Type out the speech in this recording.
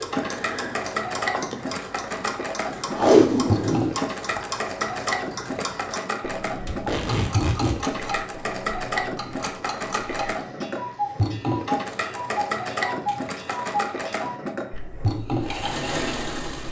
(no speech)